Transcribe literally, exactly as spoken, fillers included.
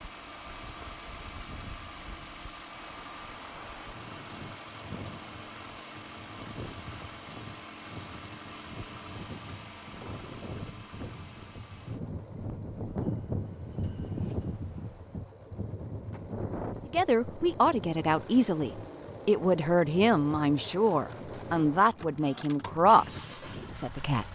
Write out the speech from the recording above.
Together, we ought to get it out easily. It would hurt him, I'm sure, and that would make him cross," said the cat.